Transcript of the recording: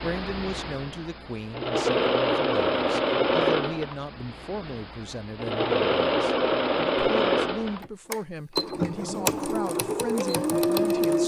Brandon was known to the Queen and several of the ladies, although he had not been formally presented in any audience. The portals loomed before him, and he saw a crowd of frenzied Atlanteans